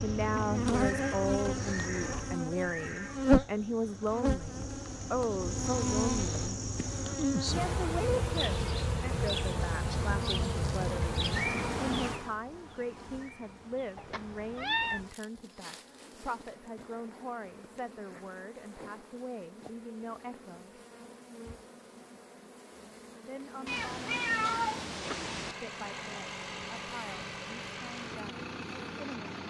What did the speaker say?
And now he was old and weak and weary, and he was lonely. Oh, so lonely. Dance away with him, echoed the bat, flapping his feathers. In his time, great kings had lived and reigned and turned to dust. Prophets had grown hoary, said their word, and passed away, leaving no echo. Then on the bottom, bit by bit, a pile, each time down, cinnamon,